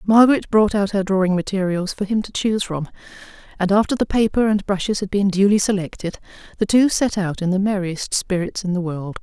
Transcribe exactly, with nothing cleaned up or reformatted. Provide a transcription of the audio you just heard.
Margaret brought out her drawing materials for him to choose from, and after the paper and brushes had been duly selected, the two set out in the merriest spirits in the world.